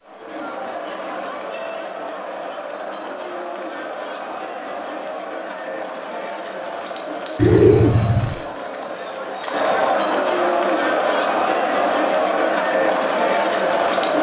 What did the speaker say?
(no speech)